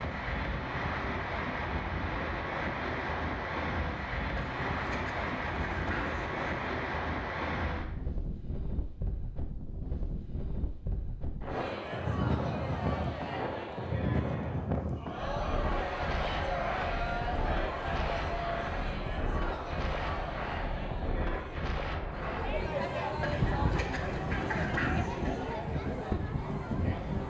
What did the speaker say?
(no speech)